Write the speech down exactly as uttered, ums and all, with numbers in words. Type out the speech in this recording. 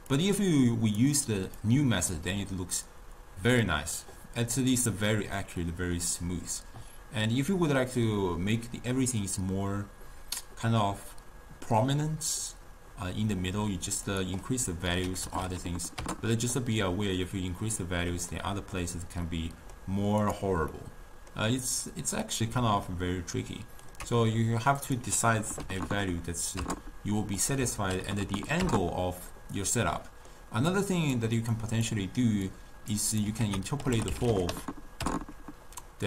But if you, we use the new method, then it looks very nice. At least very accurate, very smooth. And if you would like to make the everything is more kind of prominent uh, in the middle, you just uh, increase the values or other things. But just be aware, if you increase the values, then other places can be more horrible. Uh, it's it's actually kind of very tricky. So you have to decide a value that you will be satisfied and the angle of your setup. Another thing that you can potentially do is you can interpolate the fold